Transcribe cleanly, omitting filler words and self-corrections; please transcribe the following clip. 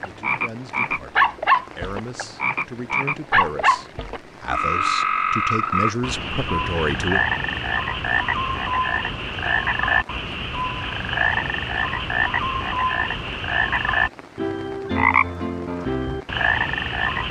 the two friends depart. Aramis to return to Paris. Athos to take measures preparatory to it.